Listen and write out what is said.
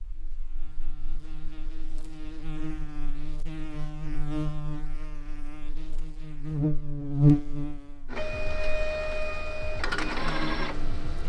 (no speech)